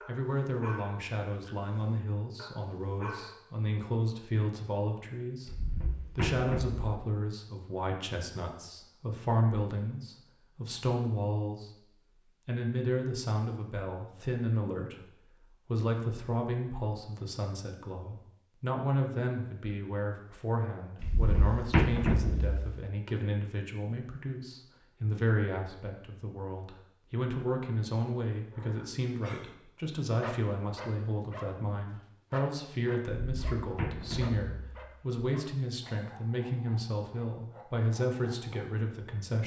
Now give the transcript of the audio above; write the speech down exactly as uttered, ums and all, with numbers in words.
Everywhere there were long shadows lying on the hills, on the roads, on the enclosed fields of olive trees, the shadows of poplars, of wide chestnuts, of farm buildings, of stone walls, and in midair the sound of a bell, thin and alert, was like the throbbing pulse of the sunset glow. Not one of them could be aware beforehand what enormous changes the death of any given individual may produce in the very aspect of the world. He went to work in his own way because it seemed right, just as I feel I must lay hold of that mine. Charles feared that Mister Gould, senior, was wasting his strength and making himself ill by his efforts to get rid of the concession.